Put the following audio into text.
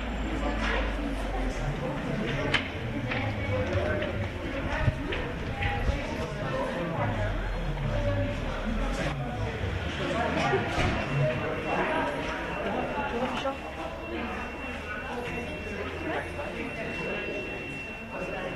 (no speech)